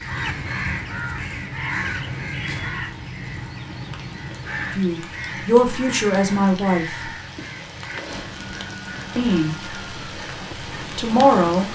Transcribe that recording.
Your future as my wife. Tomorrow,